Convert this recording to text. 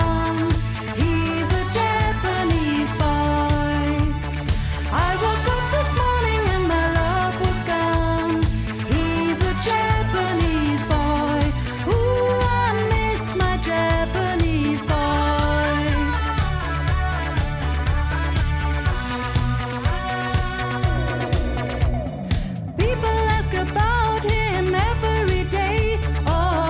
(no speech)